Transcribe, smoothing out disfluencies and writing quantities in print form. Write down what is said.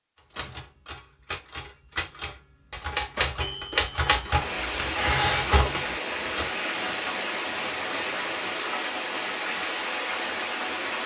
(no speech)